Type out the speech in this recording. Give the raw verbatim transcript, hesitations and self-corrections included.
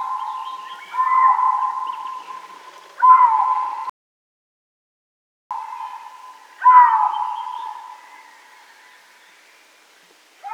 (no speech)